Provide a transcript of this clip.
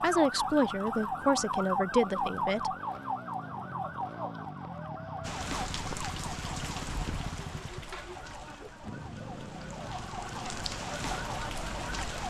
As an exploiter, the Corsican overdid the thing a bit.